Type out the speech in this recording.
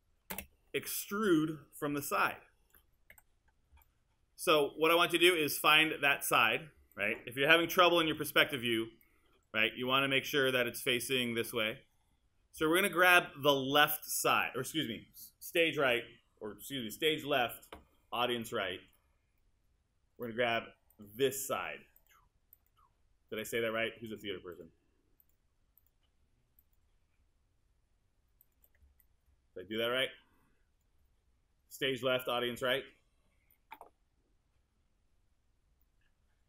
extrude from the side. So what I want you to do is find that side, right? If you're having trouble in your perspective view, right, you want to make sure that it's facing this way. So we're going to grab the left side, or excuse me, stage right, or excuse me, stage left, audience right. We're going to grab this side. Did I say that right? Who's a theater person? Did I do that right? Stage left, audience right.